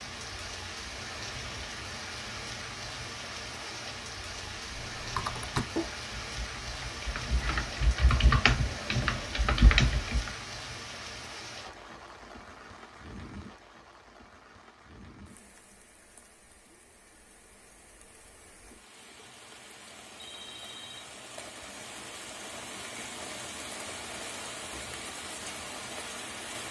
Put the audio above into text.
(no speech)